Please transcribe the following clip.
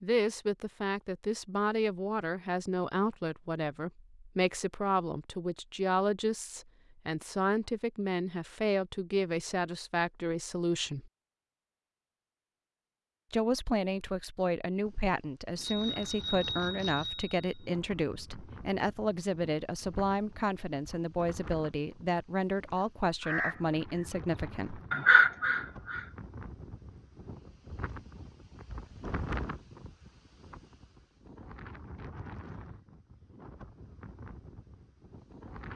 This, with the fact that this body of water has no outlet whatever, makes a problem to which geologists and scientific men have failed to give a satisfactory solution. Joe was planning to exploit a new patent as soon as he could earn enough to get it introduced, and Ethel exhibited a sublime confidence in the boy's ability that rendered all question of money insignificant.